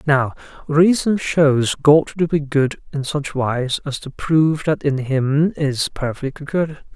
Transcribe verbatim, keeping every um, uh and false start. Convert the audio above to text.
Now, reason shows God to be good in such wise as to prove that in him is perfectly good,